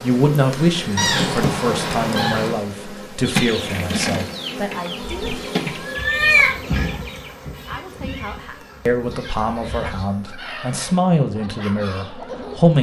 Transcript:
You would not wish me, for the first time in my life, to fear for myself. But I do. I will tell you how it happened. Here with the palm of her hand, and smiled into the mirror, humming